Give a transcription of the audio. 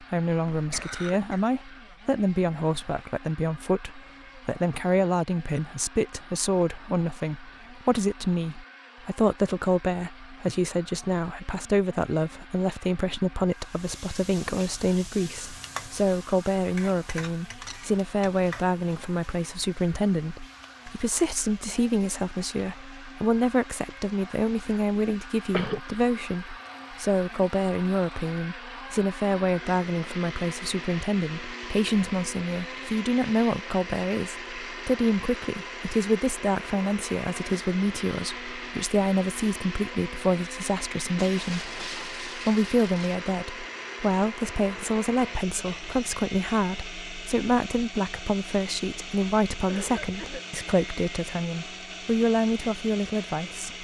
I am no longer a musketeer, am I? Let them be on horseback, let them be on foot. Let them carry a larding pin, a spit, a sword, or nothing. What is it to me? I thought little Colbert, as you said just now, had passed over that love, and left the impression upon it of a spot of ink or a stain of grease. So, Colbert, in your opinion, is in a fair way of bargaining for my place of superintendent. You persist in deceiving yourself, monsieur, and will never accept of me the only thing I am willing to give you, devotion. So, Colbert, in your opinion, is in a fair way of bargaining for my place of superintendent. Patience, monseigneur, for you do not know what Colbert is. Study him quickly. It is with this dark financier as it is with meteors, which the eye never sees completely before the disastrous invasion. When we feel them we are dead. Well, this pencil was a lead pencil, consequently hard, so it marked in black upon the first sheet and in white upon the second. This cloak, dear D'Artagnan. Will you allow me to offer you a little advice?